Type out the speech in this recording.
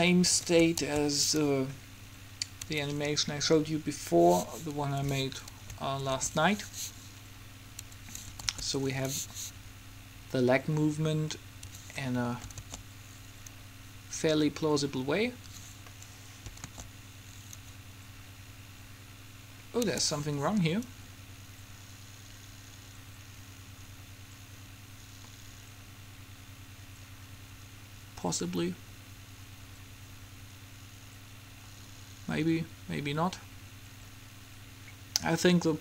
same state as the animation I showed you before, the one I made last night. So we have the leg movement in a fairly plausible way. Oh, there's something wrong here. Possibly. Maybe, maybe not. I think the